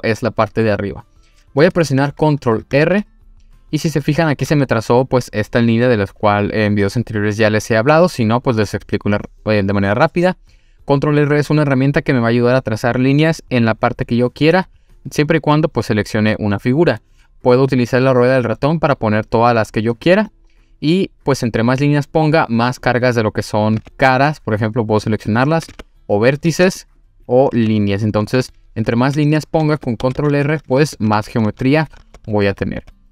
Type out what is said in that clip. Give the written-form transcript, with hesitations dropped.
es la parte de arriba. Voy a presionar Control R. Y si se fijan, aquí se me trazó pues esta línea de la cual en videos anteriores ya les he hablado. Si no, pues les explico de manera rápida. Control R es una herramienta que me va a ayudar a trazar líneas en la parte que yo quiera, siempre y cuando pues seleccione una figura. Puedo utilizar la rueda del ratón para poner todas las que yo quiera. Y pues entre más líneas ponga, más cargas de lo que son caras, por ejemplo, puedo seleccionarlas, o vértices o líneas. Entonces, entre más líneas ponga con Control R, pues más geometría voy a tener.